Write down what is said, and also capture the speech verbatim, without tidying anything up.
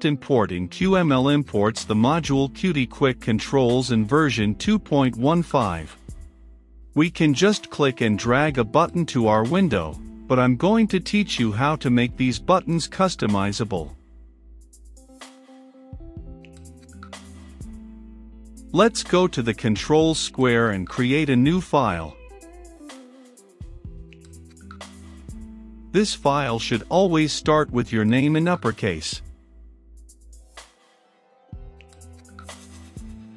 Script Importing Q M L imports the module Qt Quick Controls in version two point fifteen. We can just click and drag a button to our window, but I'm going to teach you how to make these buttons customizable. Let's go to the Controls square and create a new file. This file should always start with your name in uppercase.